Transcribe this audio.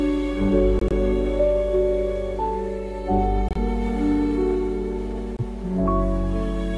(no speech)